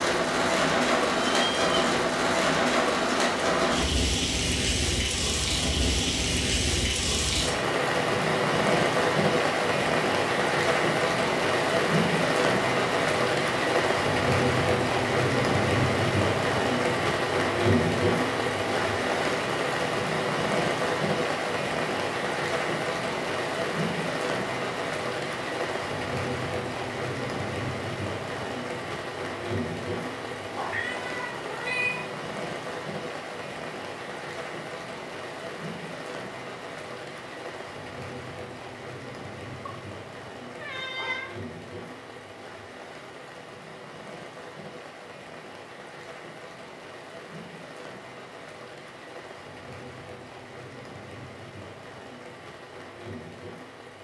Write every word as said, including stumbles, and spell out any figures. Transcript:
(no speech)